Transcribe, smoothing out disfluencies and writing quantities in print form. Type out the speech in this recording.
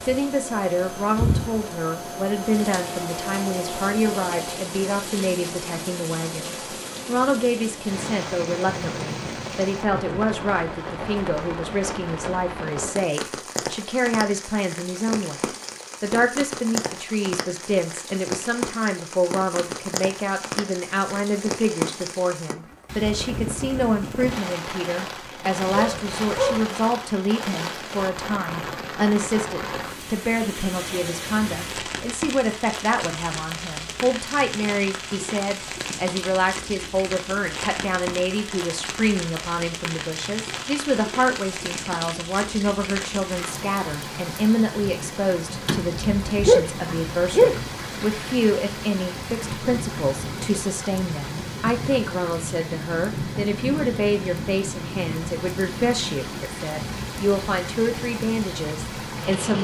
Sitting beside her, Ronald told her what had been done from the time when his party arrived and beat off the natives attacking the wagon. Ronald gave his consent, though reluctantly, but he felt it was right that the Fingo, who was risking his life for his sake, should carry out his plans in his own way. The darkness beneath the trees was dense, and it was some time before Ronald could make out even the outline of the figures before him. But as she could see no improvement in Peter, as a last resort she resolved to leave him, for a time, unassisted, to bear the penalty of his conduct, and see what effect that would have on him. "Hold tight, Mary," he said, as he relaxed his hold of her and cut down a native who was screaming upon him from the bushes. These were the heart-wasting trials of watching over her children scattered and imminently exposed to the temptations of the adversary, with few, if any, fixed principles to sustain them. "I think," Ronald said to her, "that if you were to bathe your face and hands, it would refresh you," it said. "You will find 2 or 3 bandages and some